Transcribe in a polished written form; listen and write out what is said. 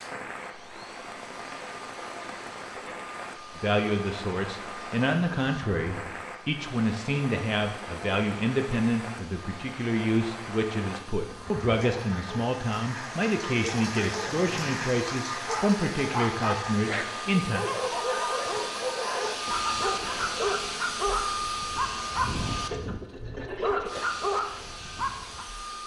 value of the source, and on the contrary, each one is seen to have a value independent of the particular use to which it is put. Druggists in a small town might occasionally get extortionate prices from particular customers in town.